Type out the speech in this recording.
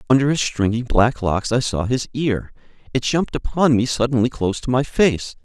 Under his stringy black locks I saw his ear. It jumped upon me suddenly close to my face.